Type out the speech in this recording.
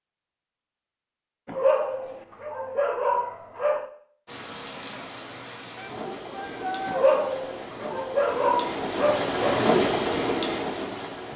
(no speech)